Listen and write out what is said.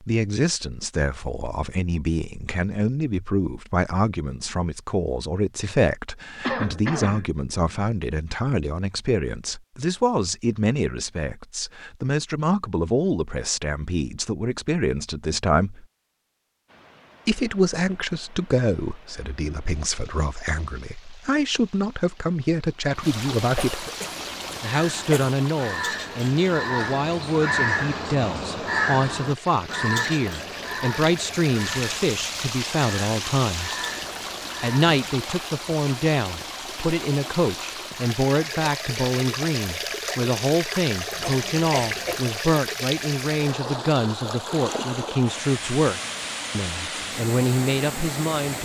The existence, therefore, of any being can only be proved by arguments from its cause or its effect, and these arguments are founded entirely on experience. This was, in many respects, the most remarkable of all the press stampedes that were experienced at this time. "If it was anxious to go," said Adela Pingsford rather angrily, "I should not have come here to chat with you about it." The house stood on a knoll, and near it were wild woods and deep dells, haunts of the fox and the deer, and bright streams where fish could be found at all times. At night they took the form down, put it in a coach, and bore it back to Bowling Green, where the whole thing, coach and all, was burnt right in range of the guns of the fort where the king's troops were. And when he made up his mind